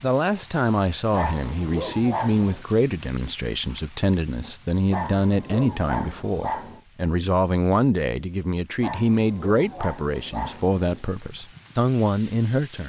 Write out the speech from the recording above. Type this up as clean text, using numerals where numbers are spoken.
The last time I saw him, he received me with greater demonstrations of tenderness than he had done at any time before, and resolving one day to give me a treat, he made great preparations for that purpose. Dong Wan, in her turn,